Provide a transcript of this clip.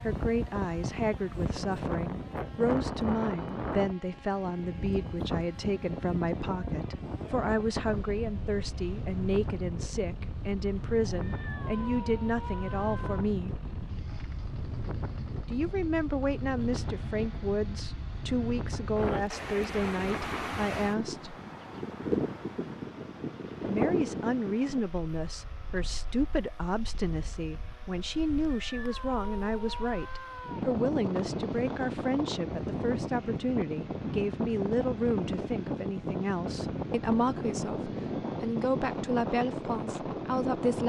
Her great eyes, haggard with suffering, rose to mine. Then they fell on the bead which I had taken from my pocket. For I was hungry and thirsty and naked and sick and in prison, and you did nothing at all for me. Do you remember waiting on Mr. Frank Woods 2 weeks ago last Thursday night? I asked. Mary's unreasonableness, her stupid obstinacy, when she knew she was wrong and I was right, her willingness to break our friendship at the first opportunity, gave me little room to think of anything else. A mockery of, and go back to La Belle France, out of this